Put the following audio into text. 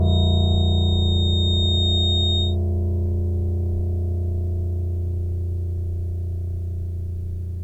(no speech)